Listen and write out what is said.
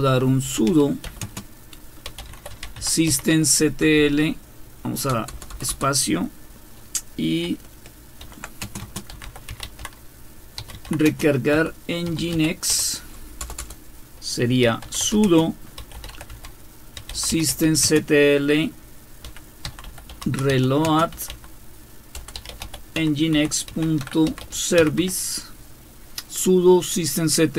dar un sudo systemctl, vamos a espacio y recargar nginx, sería sudo systemctl reload nginx.service sudo systemctl